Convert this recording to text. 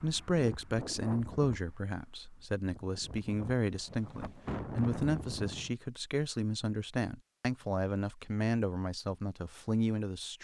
"Miss Bray expects an enclosure, perhaps," said Nicholas, speaking very distinctly, and with an emphasis she could scarcely misunderstand. "Thankful I have enough command over myself not to fling you into the street."